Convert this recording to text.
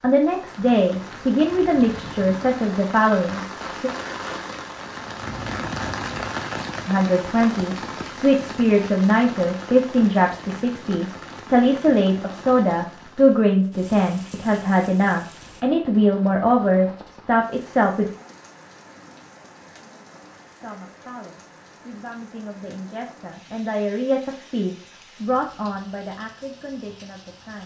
On the next day, begin with a mixture such as the following: 120 sweet spirits of nitre, 15 drops to 60 salicylate of soda, 2 grains to 10. It has had enough, and it will, moreover, stuff itself with stomach fallow, with vomiting of the ingesta, and diarrhea succeeds, brought on by the acrid condition of the time.